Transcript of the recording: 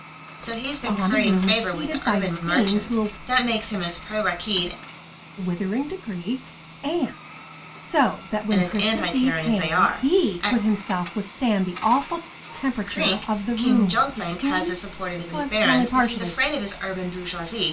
So he's been currying favor with the urban merchants. That makes him his pro-Rakid. Withering decree, and so that when Christmas Eve came, he could himself withstand the awful temperature of the room. King Jongmeng has the support of his barons, but he's afraid of his urban bourgeoisie.